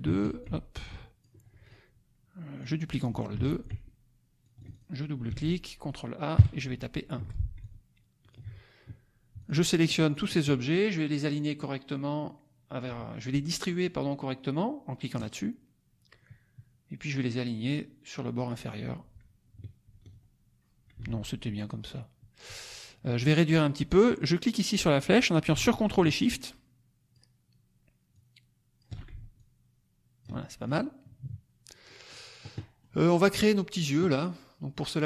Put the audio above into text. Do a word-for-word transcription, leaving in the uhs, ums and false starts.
deux, hop. Je duplique encore le deux, je double-clique, contrôle A, et je vais taper un. Je sélectionne tous ces objets, je vais les aligner correctement, avec, je vais les distribuer pardon, correctement en cliquant là-dessus, et puis je vais les aligner sur le bord inférieur. Non, c'était bien comme ça. Euh, je vais réduire un petit peu, je clique ici sur la flèche en appuyant sur contrôle et shift. Voilà, c'est pas mal. Euh, on va créer nos petits yeux là. Donc pour cela,